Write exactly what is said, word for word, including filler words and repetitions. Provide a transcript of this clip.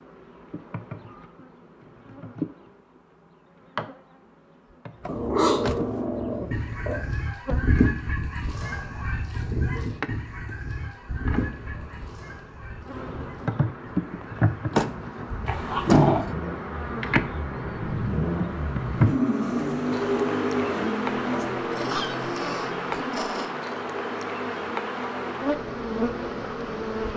(no speech)